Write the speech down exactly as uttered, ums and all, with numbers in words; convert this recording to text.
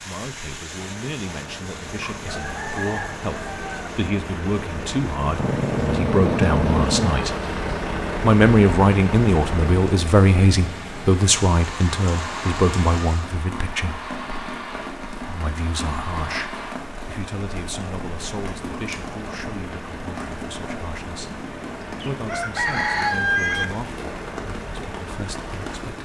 Tomorrow's papers will merely mention that the bishop is in poor health, that he has been working too hard, and that he broke down last night. My memory of riding in the automobile is very hazy, though this ride, in turn, is broken by one vivid picture. My views are harsh. The futility of so noble a soul as the bishop will show you the compulsion for such harshness. The Orthodox themselves were going through a remarkable, as we confessed unexpected.